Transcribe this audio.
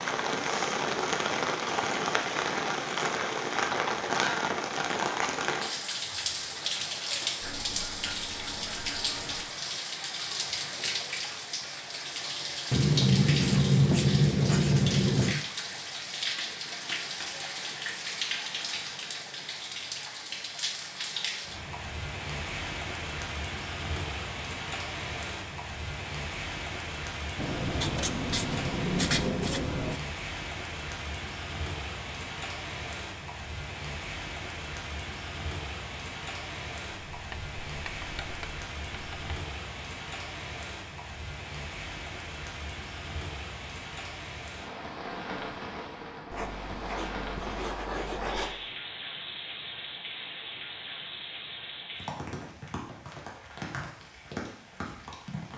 (no speech)